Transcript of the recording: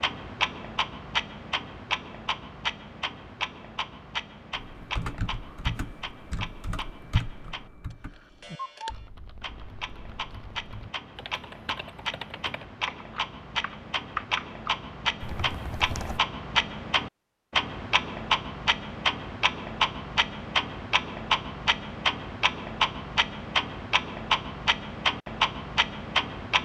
(no speech)